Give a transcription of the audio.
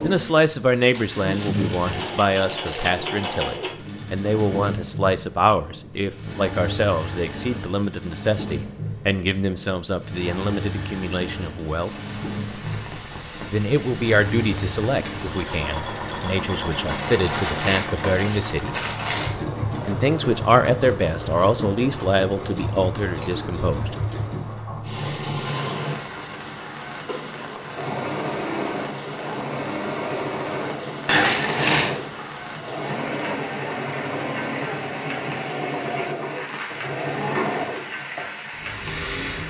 Then a slice of our neighbor's land will be wanted by us for pasture and tillage, and they will want a slice of ours if, like ourselves, they exceed the limit of necessity and give themselves up to the unlimited accumulation of wealth. Then it will be our duty to select, if we can, natures which are fitted to the task of guarding the city, and things which are at their best are also least liable to be altered or discomposed.